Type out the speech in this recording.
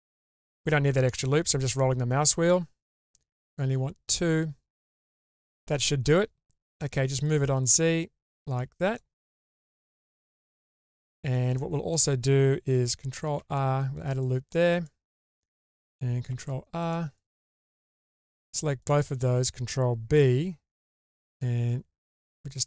We don't need that extra loop, so I'm just rolling the mouse wheel. Only want 2. That should do it. Okay, just move it on Z like that. And what we'll also do is Control R, we'll add a loop there, and Control R. Select both of those, Control B, and we just